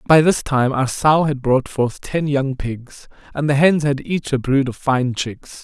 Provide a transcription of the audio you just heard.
By this time our sow had brought forth 10 young pigs, and the hens had each a brood of fine chicks.